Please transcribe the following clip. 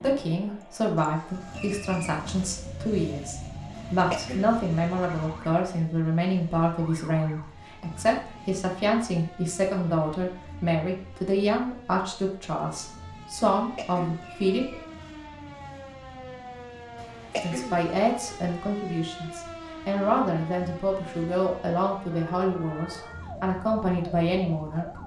The king survived these transactions 2 years, but nothing memorable occurs in the remaining part of his reign, except his affiancing his second daughter, Mary, to the young Archduke Charles, son of Philip, by aids and contributions, and rather than the Pope should go along to the Holy Wars, unaccompanied by any monarch,